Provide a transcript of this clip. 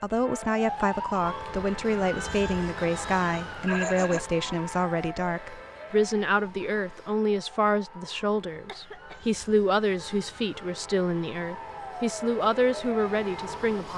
Although it was not yet 5 o'clock, the wintry light was fading in the gray sky, and in the railway station it was already dark. Risen out of the earth only as far as the shoulders, he slew others whose feet were still in the earth. He slew others who were ready to spring upon